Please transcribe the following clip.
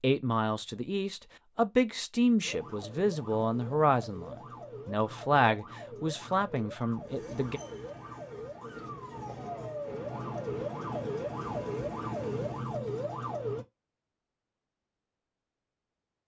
8 miles to the east, a big steamship was visible on the horizon line. No flag was flapping from the